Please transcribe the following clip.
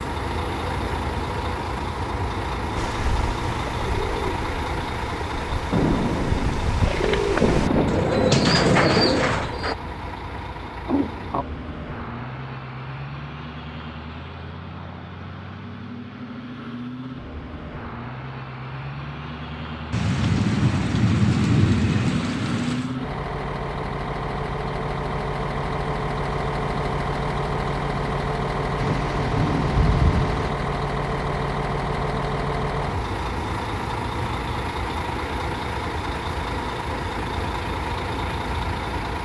(no speech)